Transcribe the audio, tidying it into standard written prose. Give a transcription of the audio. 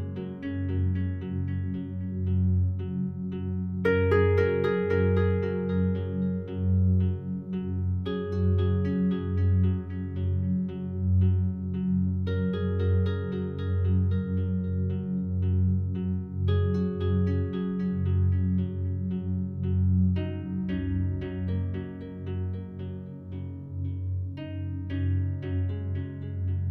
(no speech)